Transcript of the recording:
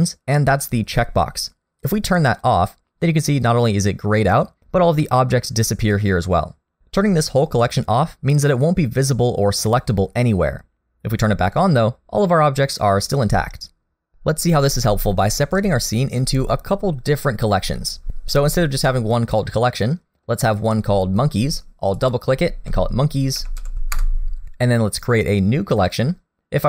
and that's the checkbox. If we turn that off, then you can see not only is it grayed out, but all of the objects disappear here as well. Turning this whole collection off means that it won't be visible or selectable anywhere. If we turn it back on though, all of our objects are still intact. Let's see how this is helpful by separating our scene into a couple different collections. So instead of just having one called collection, let's have one called monkeys. I'll double click it and call it monkeys. And then let's create a new collection. If I